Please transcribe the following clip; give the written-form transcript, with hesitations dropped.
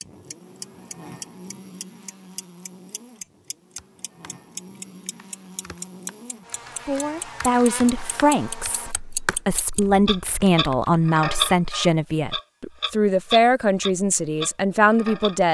4,000 francs. A splendid scandal on Mount Sainte-Geneviève. Through the fair countries and cities, and found the people dead.